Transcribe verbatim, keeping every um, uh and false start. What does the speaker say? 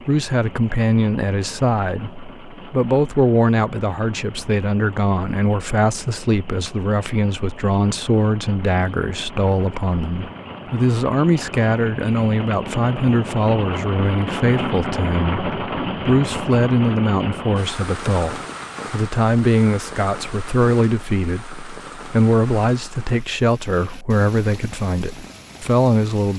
Bruce had a companion at his side, but both were worn out by the hardships they had undergone and were fast asleep as the ruffians with drawn swords and daggers stole upon them. With his army scattered and only about five hundred followers remaining faithful to him, Bruce fled into the mountain forest of Athol. For the time being, the Scots were thoroughly defeated and were obliged to take shelter wherever they could find it. He fell on his little